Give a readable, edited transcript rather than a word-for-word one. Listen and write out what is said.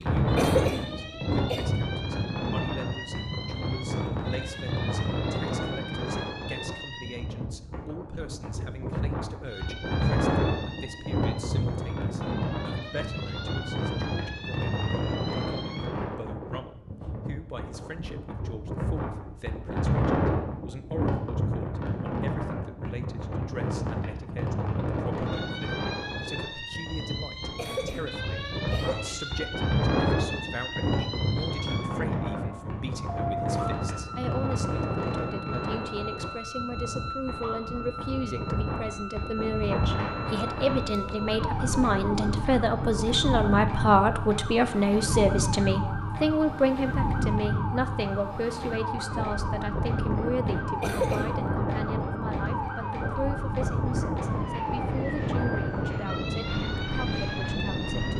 money lenders, jewelers, lace vendors, tax collectors, gas company agents, all persons having claims to urge present at this period simultaneously. Better known to us as George Brian Beau Brummel, who, by his friendship with George IV, then Prince Regent, was an oracle at court on everything that related to dress and etiquette and the proper mode of living, took a peculiar delight in terrifying her, subjecting her to every sort of outrage, nor did he refrain even from beating her with his fists. I honestly thought I did my duty in expressing my disapproval and in refusing to be present at the marriage. He had evidently made up his mind, and further opposition on my part would be of no service to me. Nothing will bring him back to me. Nothing will persuade Eustace that I think him worthy to be the guide and companion of my life, but the proof of his innocence set before the jury which doubts it, and the public which doubts it, to